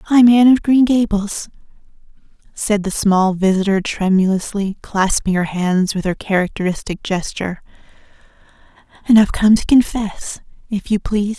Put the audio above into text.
"I'm Anne of Green Gables," said the small visitor tremulously, clasping her hands with her characteristic gesture. "And I've come to confess, if you please,